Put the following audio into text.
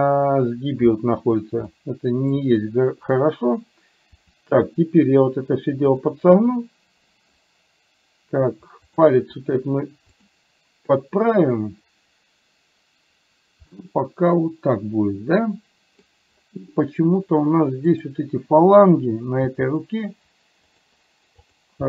SDBuild находится. Это не есть хорошо. Так, теперь я вот это все дело подсогну. Так, палец вот этот мы подправим. Пока вот так будет, да? Почему-то у нас здесь вот эти фаланги на этой руке